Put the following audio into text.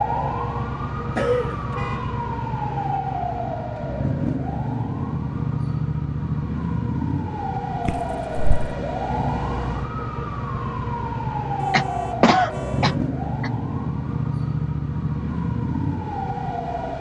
(no speech)